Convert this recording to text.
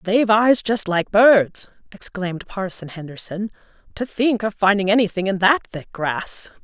"They've eyes just like birds," exclaimed Parson Henderson. "To think of finding anything in that thick grass!"